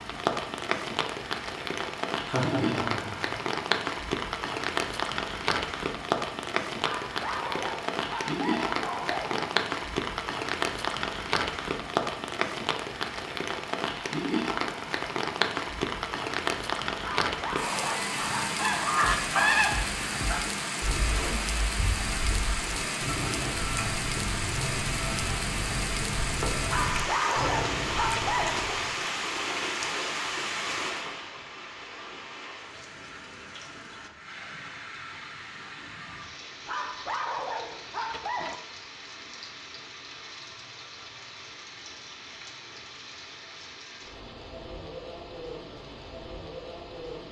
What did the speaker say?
(no speech)